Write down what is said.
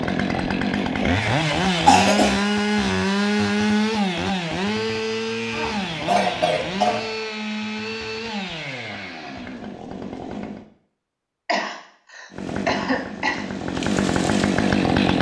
(no speech)